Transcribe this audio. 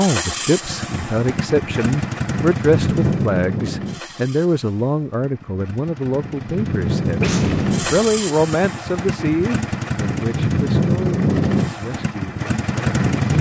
All the ships, without exception, were dressed with flags, and there was a long article in one of the local papers headed "Thrilling Romance of the Sea," in which the story of his rescue